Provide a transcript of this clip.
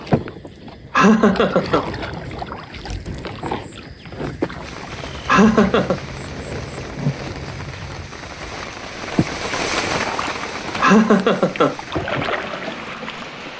(no speech)